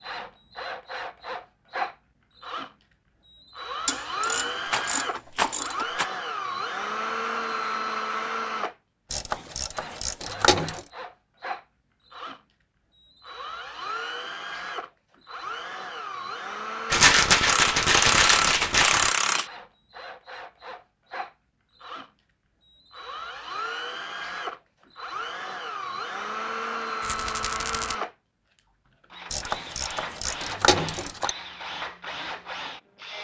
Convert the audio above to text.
(no speech)